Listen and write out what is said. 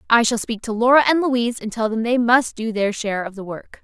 I shall speak to Laura and Louise and tell them they must do their share of the work.